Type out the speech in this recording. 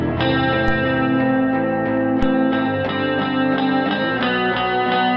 (no speech)